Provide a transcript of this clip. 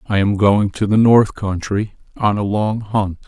I am going to the North Country on a long hunt.